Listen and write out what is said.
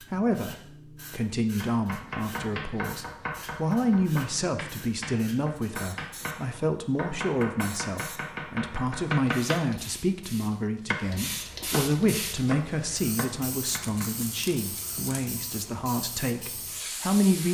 However, continued Armand after a pause, while I knew myself to be still in love with her, I felt more sure of myself, and part of my desire to speak to Marguerite again was a wish to make her see that I was stronger than she. Waste as the heart take, how many